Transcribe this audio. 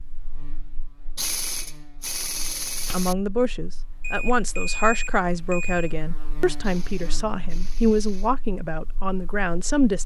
among the bushes. At once those harsh cries broke out again. The first time Peter saw him, he was walking about on the ground some distance